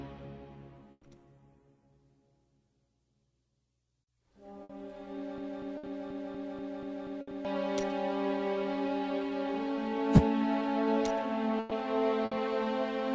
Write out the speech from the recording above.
(no speech)